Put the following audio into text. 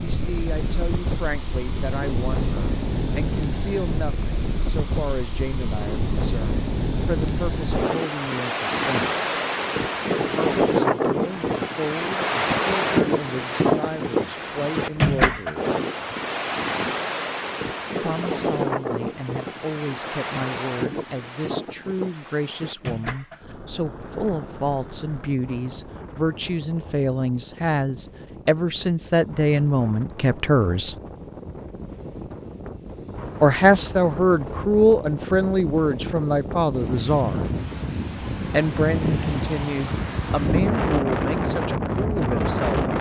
You see, I tell you frankly that I won her, and conceal nothing, so far as Jane and I are concerned, for the purpose of holding you in suspense. The carpet is adorned with gold and silver and with divers bright embroideries." I promised solemnly, and have always kept my word, as this true, gracious woman, so full of faults and beauties, virtues and failings, has, ever since that day and moment, kept hers. "Or hast thou heard cruel, unfriendly words from thy father, the Tsar?" And Brandon continued, "A man who will make such a fool of himself